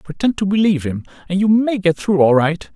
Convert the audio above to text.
Pretend to believe him, and you may get through all right.